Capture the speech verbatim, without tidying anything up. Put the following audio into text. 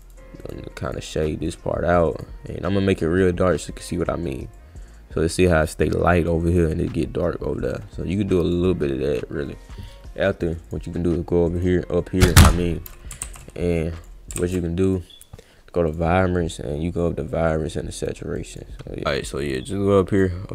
I'm gonna kind of shade this part out, and I'm gonna make it real dark so you can see what I mean. So let's see how I stay light over here and it get dark over there. So you can do a little bit of that really. After, what you can do is go over here, up here, I mean, and what you can do, go to vibrance, and you go up to vibrance and the saturation. So, yeah. All right, so yeah, just go up here.